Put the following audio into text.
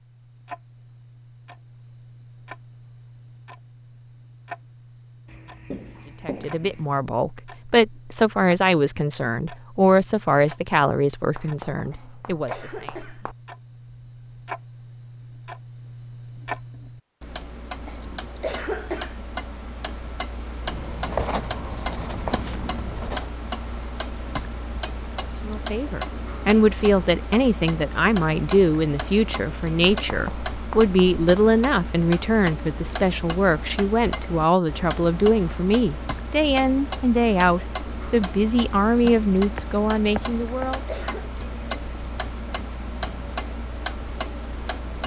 Detected a bit more bulk, but so far as I was concerned, or so far as the calories were concerned, it was the same. Personal favor, and would feel that anything that I might do in the future for nature would be little enough in return for the special work she went to all the trouble of doing for me. Day in and day out, the busy army of newts go on making the world.